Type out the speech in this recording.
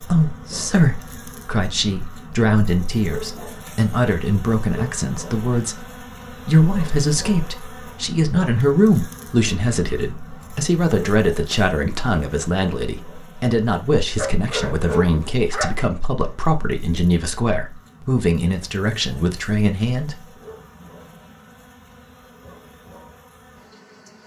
"Oh, sir," cried she, drowned in tears, and uttered in broken accents the words, "Your wife has escaped. She is not in her room." Lucian hesitated, as he rather dreaded the chattering tongue of his landlady, and did not wish his connection with the Vrain case to become public property in Geneva Square. Moving in its direction with tray in hand,